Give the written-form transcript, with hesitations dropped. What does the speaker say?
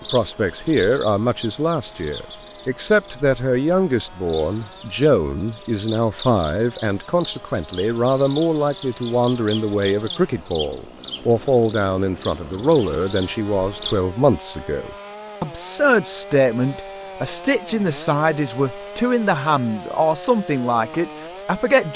Prospects here are much as last year, except that her youngest born, Joan, is now 5 and consequently rather more likely to wander in the way of a cricket ball or fall down in front of the roller than she was 12 months ago. Absurd statement. A stitch in the side is worth 2 in the hand, or something like it. I forget